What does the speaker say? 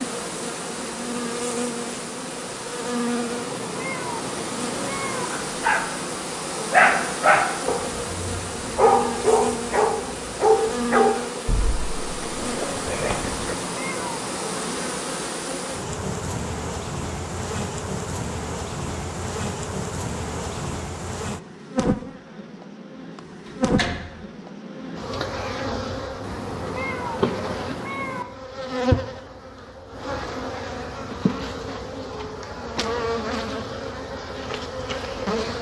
(no speech)